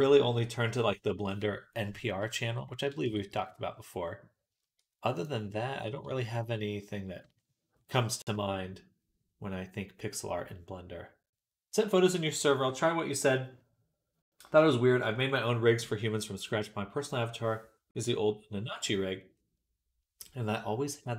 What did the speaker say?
really only turn to like the Blender NPR channel, which I believe we've talked about before. Other than that, I don't really have anything that comes to mind when I think pixel art in Blender. Sent photos in your server. I'll try what you said. Thought it was weird. I've made my own rigs for humans from scratch. My personal avatar is the old Nanachi rig, and that always had